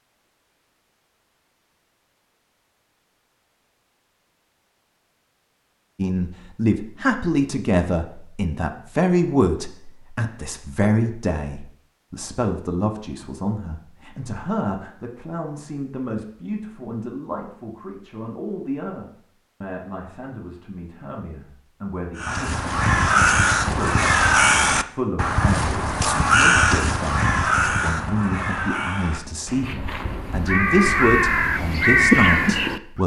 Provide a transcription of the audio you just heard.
live happily together in that very wood at this very day. The spell of the love juice was on her, and to her the clown seemed the most beautiful and delightful creature on all the earth. Where Lysander was to meet Hermia, and where the full of perils, one only had the eyes to see her. And in this wood, on this night,